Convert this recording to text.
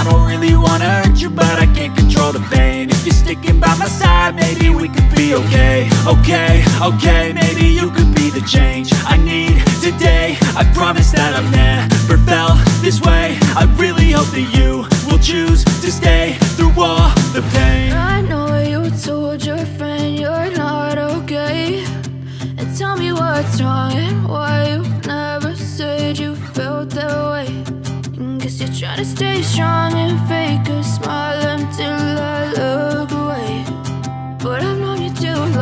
I don't really wanna hurt you, but I can't control the pain. If you're sticking by my side, maybe we could be okay. Okay, maybe you could be the change I need today. I promise that I've never felt this way. I really hope that you will choose to stay through all the pain. I know you told your friend you're not okay, and tell me what's wrong and why you never said you felt that way. Guess you're trying to stay strong and fake a smile until I look away, but I've known you too long.